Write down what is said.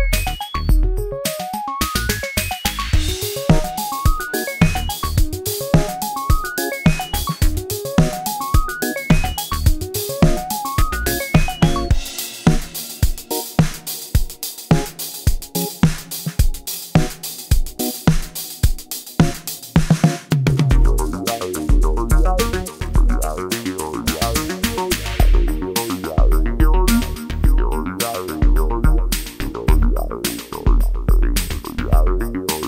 (no speech)